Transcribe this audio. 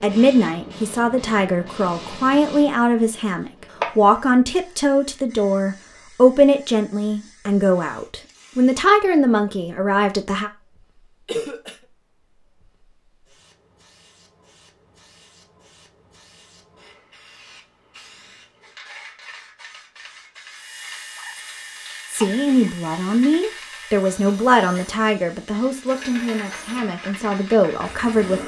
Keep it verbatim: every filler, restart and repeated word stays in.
At midnight, he saw the tiger crawl quietly out of his hammock, walk on tiptoe to the door, open it gently, and go out. When the tiger and the monkey arrived at the house, See any blood on me? There was no blood on the tiger, but the host looked into the next hammock and saw the goat all covered with